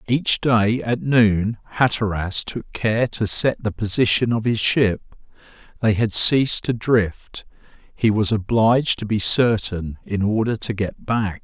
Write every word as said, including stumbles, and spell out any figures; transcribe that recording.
Each day at noon, Hatteras took care to set the position of his ship. They had ceased to drift. He was obliged to be certain in order to get back.